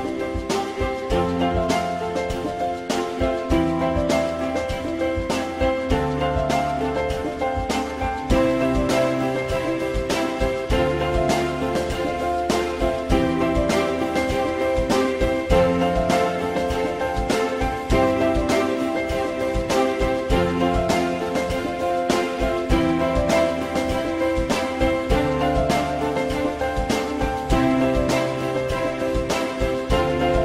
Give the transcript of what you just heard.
(no speech)